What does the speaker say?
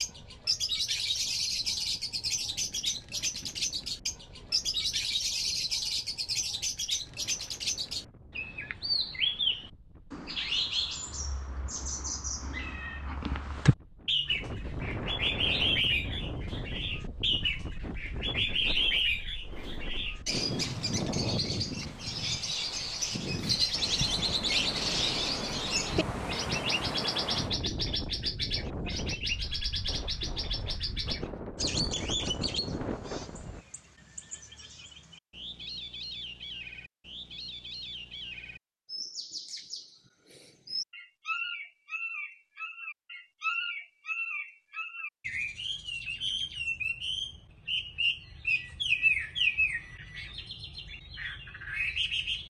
(no speech)